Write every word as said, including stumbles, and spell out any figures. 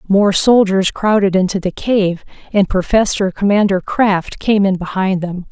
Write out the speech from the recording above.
More soldiers crowded into the cave, and Professor Commander Kraft came in behind them.